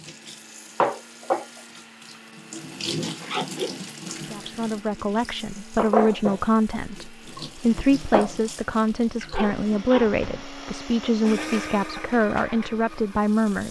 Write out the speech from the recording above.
That's not of recollection, but of original content. In 3 places, the content is apparently obliterated. The speeches in which these gaps occur are interrupted by murmurs,